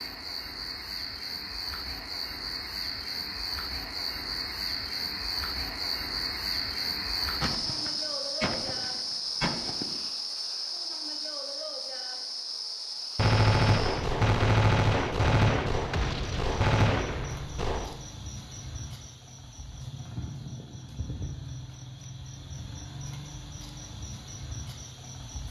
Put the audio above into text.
(no speech)